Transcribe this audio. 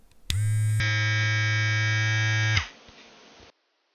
(no speech)